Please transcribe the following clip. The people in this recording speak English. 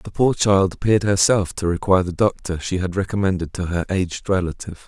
The poor child appeared herself to require the doctor she had recommended to her aged relative.